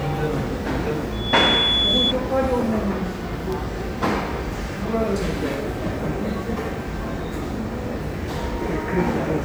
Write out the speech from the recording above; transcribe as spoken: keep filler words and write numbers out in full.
(no speech)